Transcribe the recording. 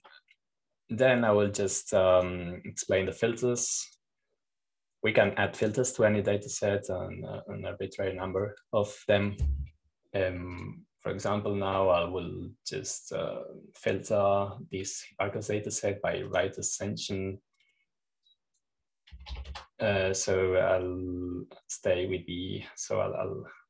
Then I will just explain the filters. We can add filters to any data set and an arbitrary number of them. For example, now I will just filter this Hipparcos data set by right ascension. So I'll stay with B. So I'll